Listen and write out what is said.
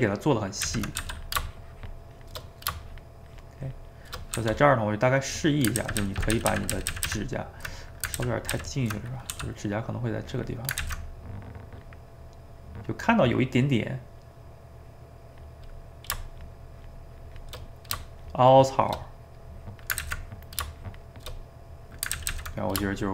给它做的很细。OK， 就在这儿呢，我就大概示意一下，就是你可以把你的指甲稍微有点太近了，是吧？就是指甲可能会在这个地方，就看到有一点点凹槽，然后我觉得就是